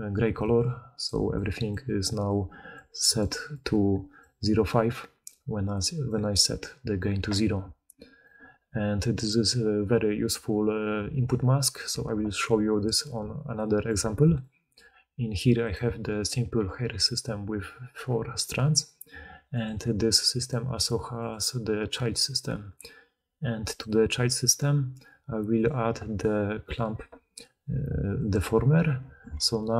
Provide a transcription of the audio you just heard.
gray color, so everything is now set to 0.5 when I set the gain to 0. And this is a very useful input mask, so I will show you this on another example. In here I have the simple hair system with 4 strands, and this system also has the child system. And to the child system I will add the clamp deformer. So now